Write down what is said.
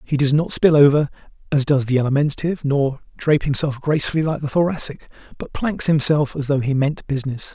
He does not spill over, as does the Alimentive, nor drape himself gracefully like the Thoracic, but planks himself as though he meant business.